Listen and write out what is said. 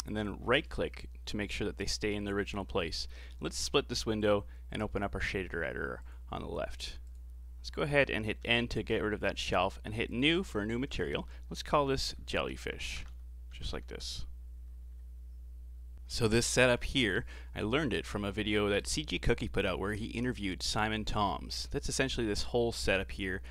and then right click to make sure that they stay in the original place. Let's split this window and open up our shader editor on the left. Let's go ahead and hit N to get rid of that shelf and hit New for a new material. Let's call this jellyfish, just like this. So this setup here, I learned it from a video that CG Cookie put out where he interviewed Simon Toms. That's essentially this whole setup here.